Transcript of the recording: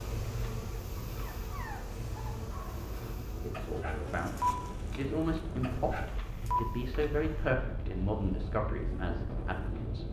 It's all about. It is almost impossible to be so very perfect in modern discoveries as applicants.